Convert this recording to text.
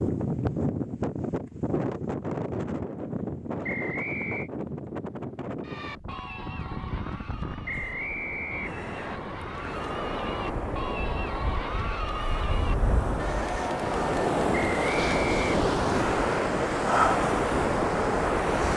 (no speech)